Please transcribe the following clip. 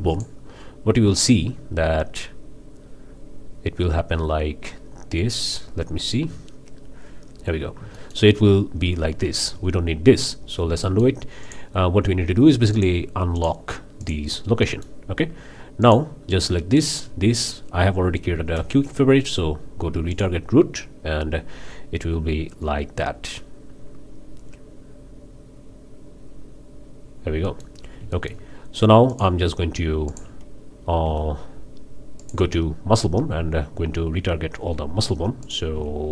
board, what you will see that it will happen like this. Let me see. Here we go. So it will be like this. We don't need this, so let's undo it. What we need to do is basically unlock these location. Okay, now just like this I have already created a quick favorite, so go to retarget root and it will be like that. There we go. Okay, so now I'm just going to go to muscle bone and going to retarget all the muscle bone. So